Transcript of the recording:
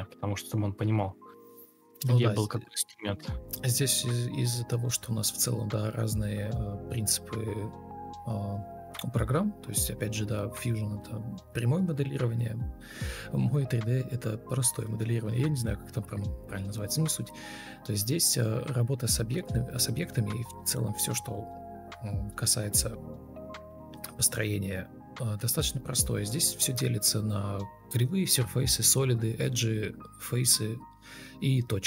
потому что он понимал, где был какой инструмент. Здесь из-за того, что у нас в целом, разные принципы программ, то есть, опять же, Fusion — это прямое моделирование, мой 3D — это простое моделирование, я не знаю, как там правильно называется, не суть. То есть здесь работа с объектами и в целом все, что касается построения, достаточно простое. Здесь все делится на кривые, серфейсы, солиды, эджи, фейсы и точки.